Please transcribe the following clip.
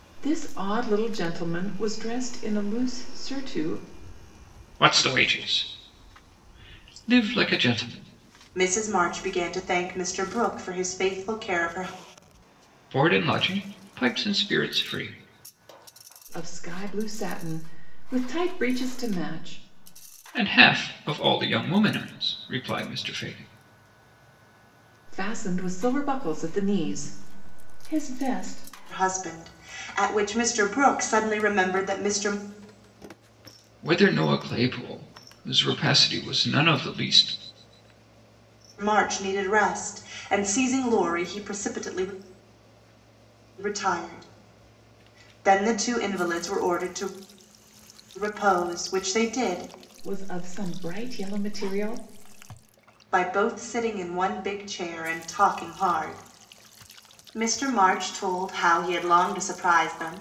This odd little gentleman was dressed in a loose surtout. What's the wages? Live like a gentleman. Mrs. March began to thank Mr. Brooke for his faithful care of her home. Board and lodging, pipes and spirits free. Of sky blue satin, with tight breeches to match. And half of all the young womanites, replied Mr. Fagin. Fastened with silver buckles at the knees. His vest. Her husband, at which Mr. Brooke suddenly remembered that Whether Noah Claypole, whose rapacity was none of the least, March needed rest, and seizing Laurie, he precipitately retired. Then the two invalids were ordered to repose, which they did, was of some bright yellow material, by both sitting in one big chair and talking hard. Mr. March told how he had longed to surprise them,